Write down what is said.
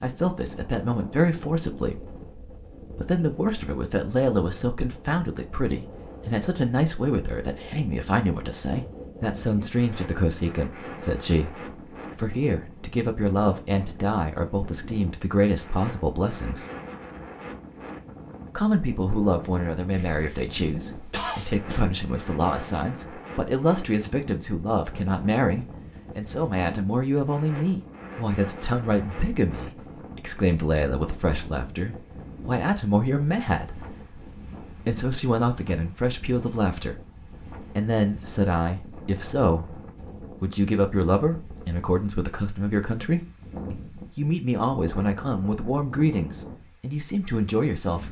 I felt this at that moment very forcibly. But then the worst of it was that Layla was so confoundedly pretty, and had such a nice way with her that hang me if I knew what to say. "That sounds strange to the Corsican," said she. "For here, to give up your love and to die are both esteemed the greatest possible blessings. Common people who love one another may marry if they choose, and take the punishment which the law assigns, but illustrious victims who love cannot marry, and so, my Aunt Amor, you have only me." "Why, that's downright bigamy," exclaimed Layla with fresh laughter. "Why, Aunt Amor, you're mad!" And so she went off again in fresh peals of laughter. "And then," said I, "if so, would you give up your lover, in accordance with the custom of your country? You meet me always when I come with warm greetings, and you seem to enjoy yourself